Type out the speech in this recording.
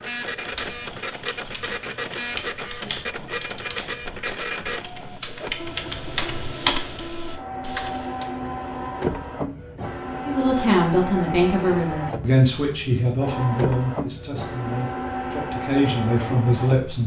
A little town built on the bank of a river, against which he had often gone, his testimony dropped occasionally from his lips